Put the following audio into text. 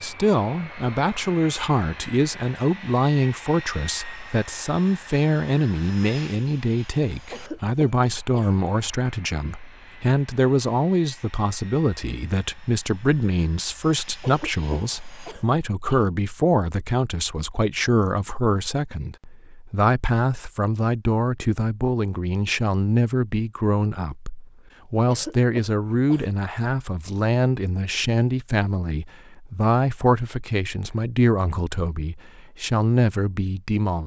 Still, a bachelor's heart is an outlying fortress that some fair enemy may any day take, either by storm or stratagem, and there was always the possibility that Mr. Bridmain's first nuptials might occur before the Countess was quite sure of her second. Thy path from thy door to thy bowling green shall never be grown up. Whilst there is a rood and a half of land in the Shandy family, thy fortifications, my dear Uncle Toby, shall never be demolished.